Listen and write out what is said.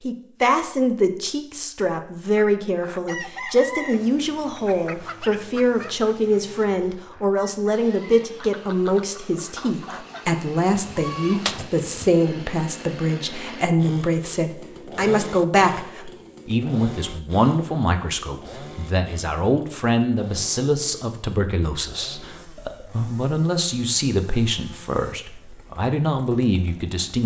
He fastened the cheek strap very carefully, just in the usual hole, for fear of choking his friend or else letting the bit get amongst his teeth. At last they reached the Seine past the bridge, and then Braith said, "I must go back." Even with this wonderful microscope, that is our old friend the bacillus of tuberculosis. But unless you see the patient first, I do not believe you could distinguish